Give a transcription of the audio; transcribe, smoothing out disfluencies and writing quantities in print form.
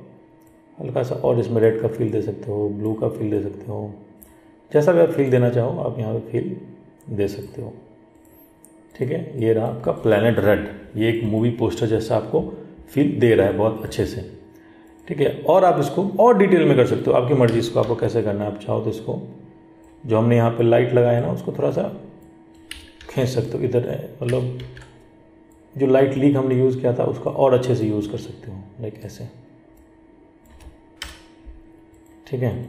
हल्का सा, और इसमें रेड का फील दे सकते हो, ब्लू का फील दे सकते हो, जैसा भी आप फील देना चाहो आप यहाँ पे फील दे सकते हो। ठीक है, ये रहा आपका प्लैनेट रेड। ये एक मूवी पोस्टर जैसा आपको फील दे रहा है बहुत अच्छे से। ठीक है, और आप इसको और डिटेल में कर सकते हो, आपकी मर्जी, इसको आपको कैसे करना है। आप चाहो तो इसको जो हमने यहाँ पे लाइट लगाया ना उसको थोड़ा सा खींच सकते हो इधर, मतलब जो लाइट लीक हमने यूज़ किया था उसका और अच्छे से यूज़ कर सकते हो, लाइक ऐसे। ठीक है,